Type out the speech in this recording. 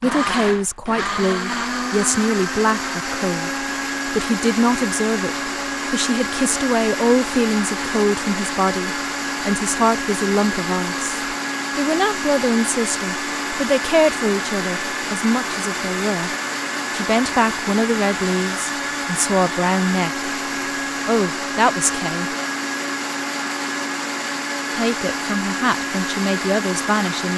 Little Kay was quite blue, yes nearly black with cold, but he did not observe it, for she had kissed away all feelings of cold from his body, and his heart was a lump of ice. They were not brother and sister, but they cared for each other as much as if they were. She bent back one of the red leaves and saw a brown neck. Oh, that was Kay. Take it from her hat when she made the others vanish in